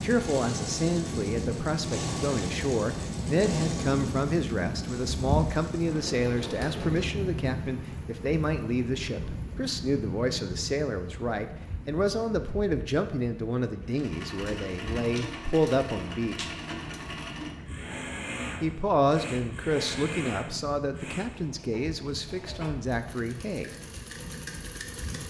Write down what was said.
Cheerful as a sand flea at the prospect of going ashore, Ned had come from his rest with a small company of the sailors to ask permission of the captain if they might leave the ship. Chris knew the voice of the sailor was right, and was on the point of jumping into one of the dinghies where they lay pulled up on the beach. He paused, and Chris, looking up, saw that the captain's gaze was fixed on Zachary Hay.